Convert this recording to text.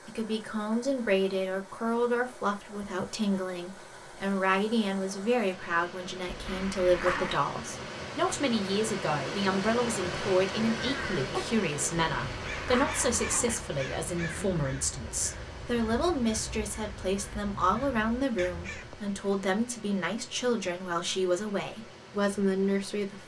It could be combed and braided, or curled or fluffed without tingling, and Raggedy Ann was very proud when Jeanette came to live with the dolls. Not many years ago, the umbrella was employed in an equally curious manner, though not so successfully as in the former instance. Their little mistress had placed them all around the room and told them to be nice children while she was away. Was in the nursery the